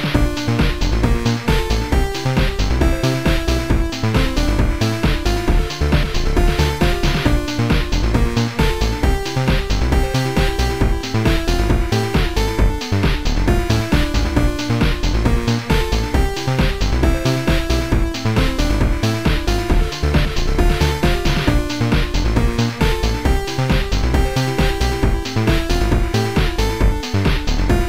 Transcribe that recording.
(no speech)